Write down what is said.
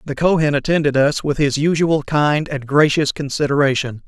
The Kohen attended us with his usual kind and gracious consideration.